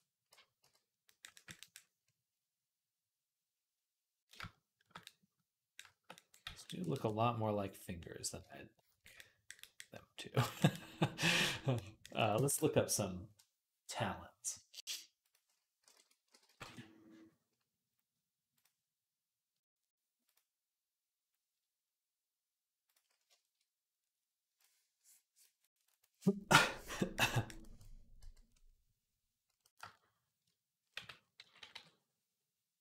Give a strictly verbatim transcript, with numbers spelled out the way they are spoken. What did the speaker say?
These do look a lot more like fingers than I'd like them to. uh, let's look up some talons.